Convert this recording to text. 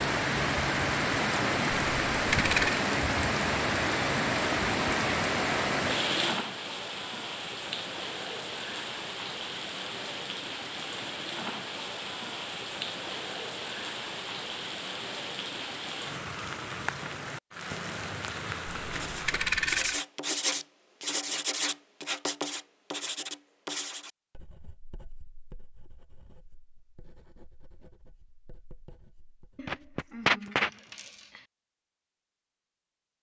Mhm.